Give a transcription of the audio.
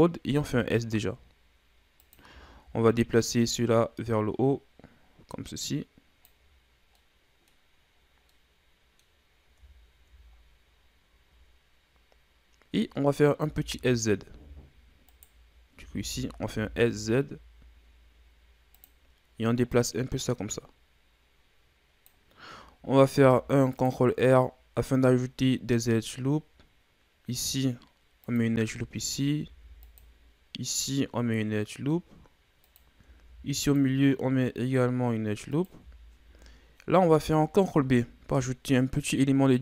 et on fait un S déjà. On va déplacer celui-là vers le haut, comme ceci. Et on va faire un petit SZ. Du coup ici, on fait un SZ. Et on déplace un peu ça comme ça. On va faire un CTRL R afin d'ajouter des edge loops. Ici, on met une edge loop ici. Ici, on met une edge loop. Ici au milieu, on met également une edge loop. Là, on va faire un CTRL B pour ajouter un petit élément de